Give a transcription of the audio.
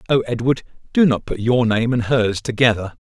"Oh, Edward, do not put your name and hers together."